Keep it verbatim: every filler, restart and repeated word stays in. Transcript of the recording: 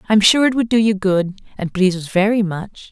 I'm sure it would do you good and please us very much.